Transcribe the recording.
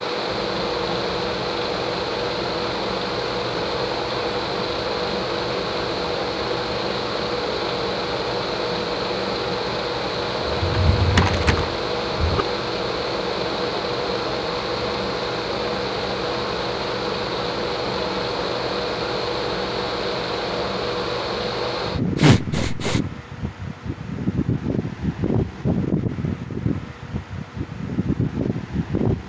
(no speech)